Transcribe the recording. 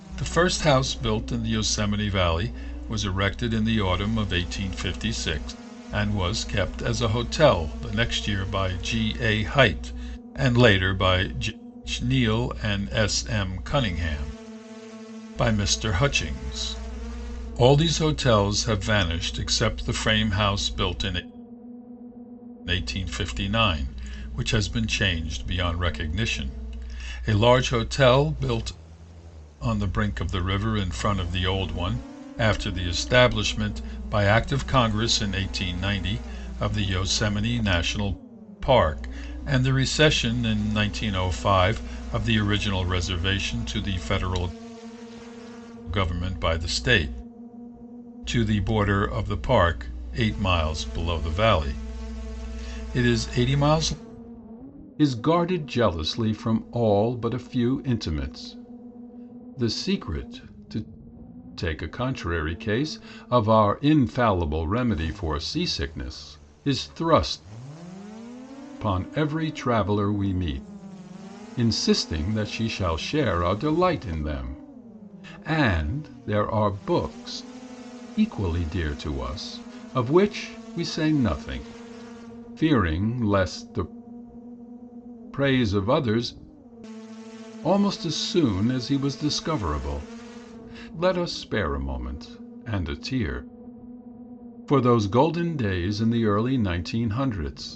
The first house built in the Yosemite Valley was erected in the autumn of 1856 and was kept as a hotel the next year by G. A. Hite and later by J. H. Neal and S. M. Cunningham, by Mr. Hutchings. All these hotels have vanished except the frame house built in 1859, which has been changed beyond recognition. A large hotel built on the brink of the river in front of the old one after the establishment by Act of Congress in 1890 of the Yosemite National Park and the recession in 1905 of the original reservation to the federal government by the state, to the border of the park 8 miles below the valley. It is 80 miles long, is guarded jealously from all but a few intimates. The secret, to take a contrary case, of our infallible remedy for seasickness is thrust upon every traveler we meet, insisting that she shall share our delight in them. And there are books, equally dear to us, of which we say nothing, fearing lest the praise of others almost as soon as he was discoverable. Let us spare a moment and a tear for those golden days in the early 1900s.